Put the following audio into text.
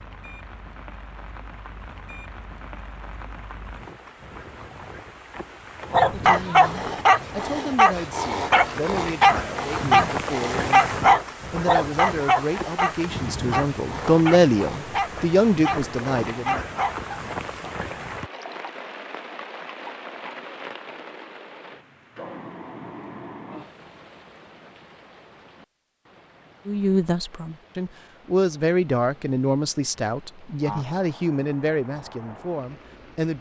I told them that I'd see, then arranged for them 8 years before and after, and that I was under great obligations to his uncle, Don Lelio. The young duke was delighted at my who you thus promised was very dark and enormously stout, yet he had a human and very masculine form, and the